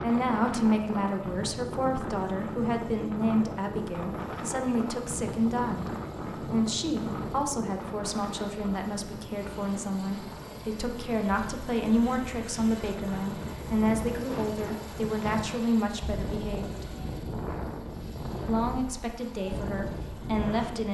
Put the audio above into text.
And now, to make the matter worse, her fourth daughter, who had been named Abigail, suddenly took sick and died. And she also had 4 small children that must be cared for in some way. They took care not to play any more tricks on the baker man, and as they grew older, they were naturally much better behaved. Long expected day for her, and left in